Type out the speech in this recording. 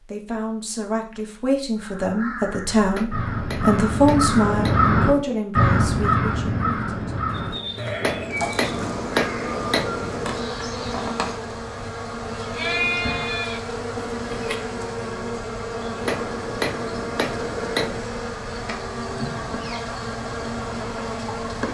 They found Sir Ratcliffe waiting for them at the town, and the full smile and cordial embrace with which he greeted.